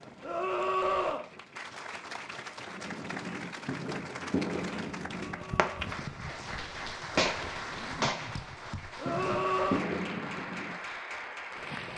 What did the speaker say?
(no speech)